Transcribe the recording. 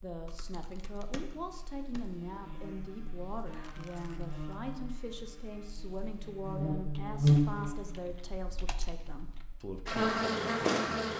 The snapping turtle was taking a nap in deep water when the frightened fishes came swimming toward him as fast as their tails would take them.